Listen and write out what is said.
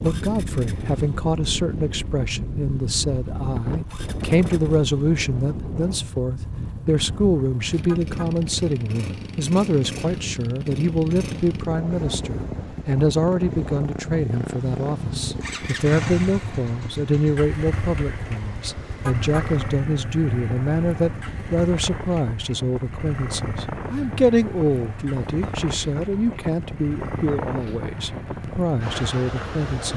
But Godfrey, having caught a certain expression in the said eye, came to the resolution that thenceforth their schoolroom should be the common sitting room. His mother is quite sure that he will live to be Prime Minister, and has already begun to train him for that office. But there have been no quarrels, at any rate no public quarrels, and Jack has done his duty in a manner that rather surprised his old acquaintances. "I'm getting old, Letty," she said, "and you can't be here always," surprised his old acquaintances.